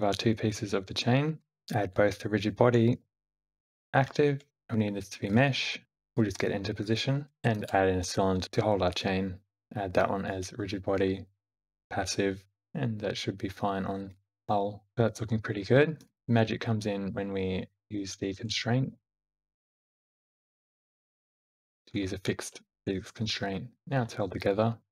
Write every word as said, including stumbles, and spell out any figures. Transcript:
our two pieces of the chain, add both the rigid body active. We need this to be mesh. We'll just get into position and add in a cylinder to hold our chain. Add that one as rigid body passive, and that should be fine on hull. That's looking pretty good. Magic comes in when we use the constraint to use a fixed physics constraint. Now it's held together.